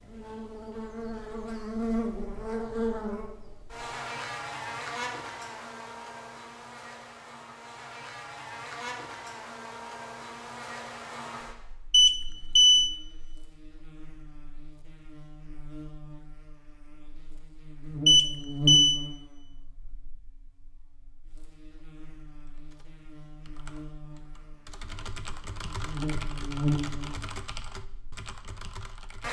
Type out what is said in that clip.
(no speech)